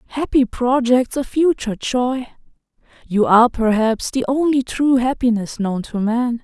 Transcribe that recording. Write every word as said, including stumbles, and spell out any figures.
Happy projects a future joy. You are perhaps the only true happiness known to man.